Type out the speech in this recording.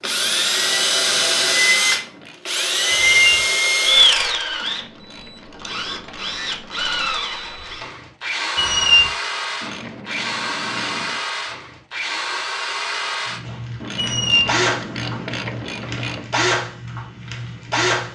(no speech)